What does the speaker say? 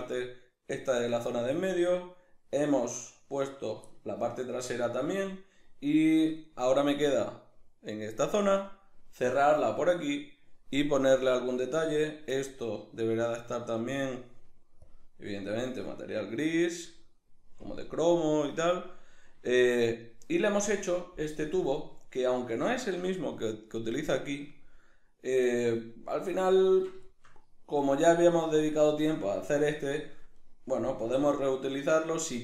esta es la zona de en medio, hemos puesto la parte trasera también y ahora me queda en esta zona cerrarla por aquí y ponerle algún detalle. Esto deberá de estar también, evidentemente, material gris, como de cromo y tal. Y le hemos hecho este tubo, que aunque no es el mismo que utiliza aquí, al final, como ya habíamos dedicado tiempo a hacer bueno, podemos reutilizarlo si